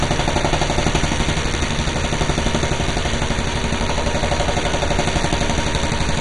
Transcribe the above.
(no speech)